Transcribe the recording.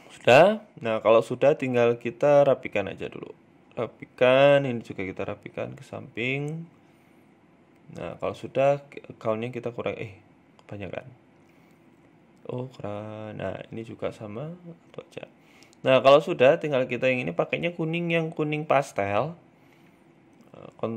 Sudah. Nah, kalau sudah tinggal kita rapikan aja dulu. Rapikan, ini juga kita rapikan ke samping. Nah, kalau sudah account-nya kita kurang kebanyakan. Oh, kurang. Nah, ini juga sama atau aja. Nah, kalau sudah tinggal kita yang ini pakainya kuning, yang kuning pastel.